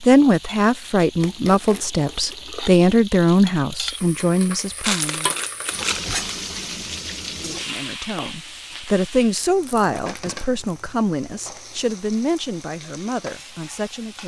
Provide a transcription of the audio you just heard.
Then with half-frightened, muffled steps, they entered their own house and joined Mrs. Prime in her tone that a thing so vile as personal comeliness should have been mentioned by her mother on such an occasion.